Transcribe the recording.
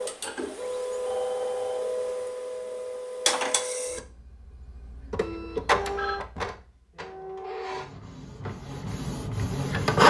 (no speech)